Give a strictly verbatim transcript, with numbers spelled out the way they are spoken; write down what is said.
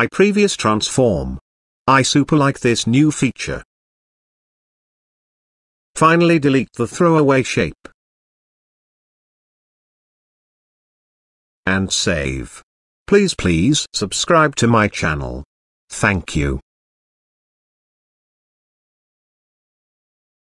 I previous transform. I super like this new feature. Finally delete the throwaway shape. And save. Please please subscribe to my channel. Thank you.